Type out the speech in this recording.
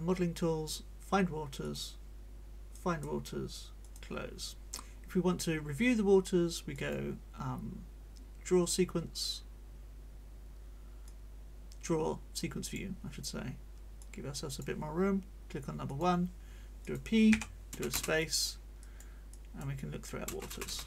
modelling tools, find waters, close. If we want to review the waters, we go draw sequence view, I should say. Give ourselves a bit more room, click on number 1, do a P, do a space, and we can look through our waters.